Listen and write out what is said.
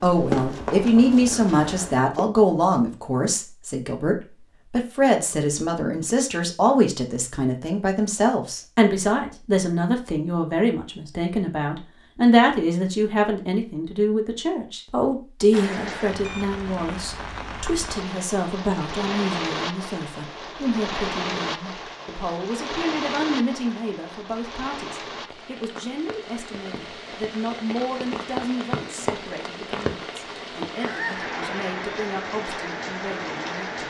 "Oh, well, if you need me so much as that, I'll go along, of course," said Gilbert. But Fred said his mother and sisters always did this kind of thing by themselves. "And besides, there's another thing you're very much mistaken about, and that is that you haven't anything to do with the church." "Oh dear," fretted Nan Wallace, twisting herself about uneasily on the sofa in her pretty room. The poll was a period of unremitting labour for both parties. It was generally estimated that not more than a dozen votes separated the candidates, and every effort was made to bring up obstinate and rebellion.